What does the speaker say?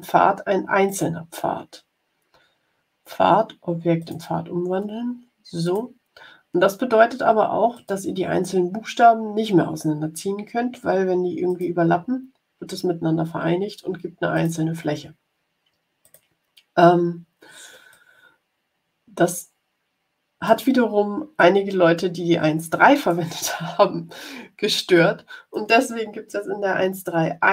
Pfad ein einzelner Pfad. Pfad, Objekt in Pfad umwandeln. So. Und das bedeutet aber auch, dass ihr die einzelnen Buchstaben nicht mehr auseinanderziehen könnt, weil wenn die irgendwie überlappen, wird es miteinander vereinigt und gibt eine einzelne Fläche. Das hat wiederum einige Leute, die die 1.3 verwendet haben, gestört. Und deswegen gibt es jetzt in der 1.3